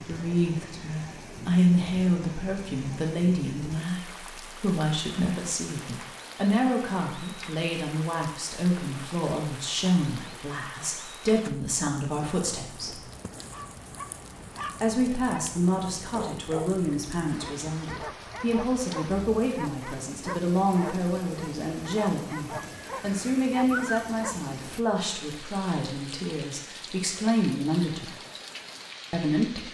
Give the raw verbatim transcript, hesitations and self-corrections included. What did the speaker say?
breathed her. I inhaled the perfume of the lady in black, whom I should never see again. A narrow carpet laid on the waxed oaken floor which shone like glass deadened the sound of our footsteps. As we passed the modest cottage where William's parents resided, he impulsively broke away from my presence to bid a long farewell to his angelic mother, and soon again he was at my side, flushed with pride and tears, exclaiming in undertones, "Revenant,